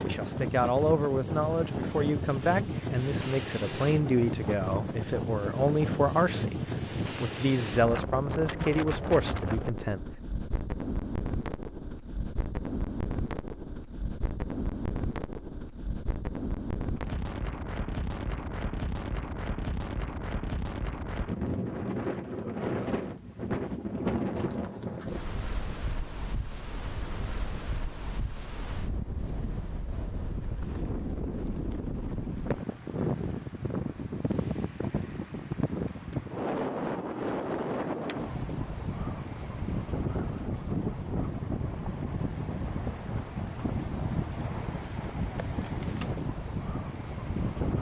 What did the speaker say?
We shall stick out all over with knowledge before you come back, and this makes it a plain duty to go, if it were only for our sakes. With these zealous promises, Katie was forced to be content.